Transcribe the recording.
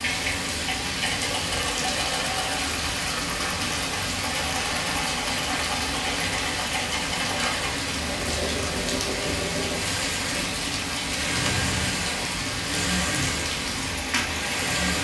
(no speech)